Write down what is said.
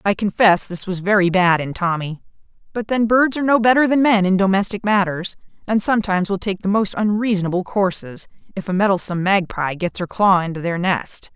I confess this was very bad in Tommy. But then birds are no better than men in domestic matters, and sometimes will take the most unreasonable courses if a meddlesome magpie gets her claw into their nest.